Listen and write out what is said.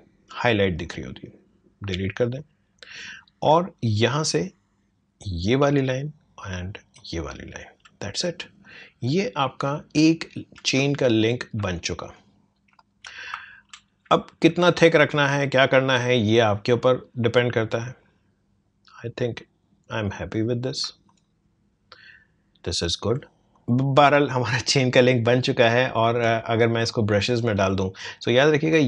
Highlight दिख रही होती है, डिलीट कर दें। और यहाँ से ये वाली लाइन एंड ये वाली लाइन, दैट्स इट। ये आपका एक चेन का लिंक बन चुका। अब कितना थिक रखना है, क्या करना है, ये आपके ऊपर डिपेंड करता है। I think I am happy with this is good. बहरहाल हमारा चेन का लिंक बन चुका है। और अगर मैं इसको ब्रशेस में डाल दूं तो याद रखिएगा